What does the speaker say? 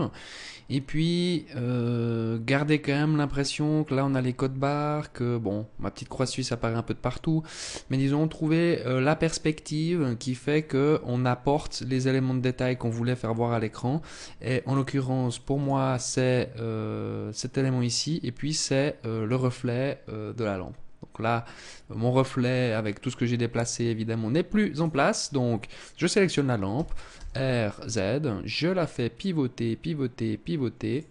Et puis, garder quand même l'impression que là on a les codes barres, que bon, ma petite croix suisse apparaît un peu de partout, mais disons trouver la perspective qui fait qu'on apporte les éléments de détail qu'on voulait faire voir à l'écran. Et en l'occurrence, pour moi, c'est cet élément ici, et puis c'est le reflet de la lampe. Donc là, mon reflet avec tout ce que j'ai déplacé évidemment n'est plus en place. Donc je sélectionne la lampe, RZ, je la fais pivoter, pivoter, pivoter.